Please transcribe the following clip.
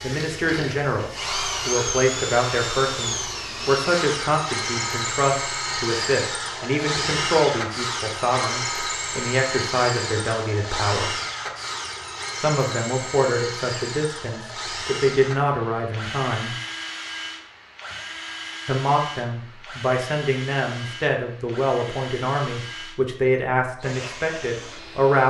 The ministers and generals who were placed about their persons were such as Constantine can trust to assist, and even to control these youthful sovereigns in the exercise of their delegated power. Some of them were quartered at such a distance that they did not arrive in time. To mock them by sending them instead of the well-appointed army which they had asked and expected, aroused